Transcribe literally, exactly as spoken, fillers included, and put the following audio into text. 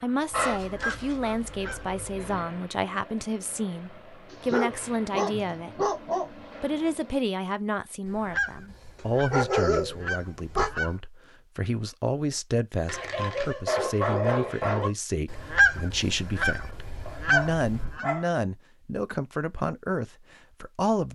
I must say that the few landscapes by Cézanne which I happen to have seen give an excellent idea of it, but it is a pity I have not seen more of them. All his journeys were ruggedly performed, for he was always steadfast in a purpose of saving money for Emily's sake when she should be found. None, none, no comfort upon earth, for all of